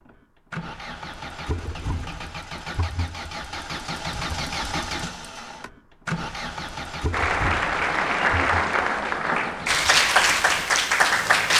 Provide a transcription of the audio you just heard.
(no speech)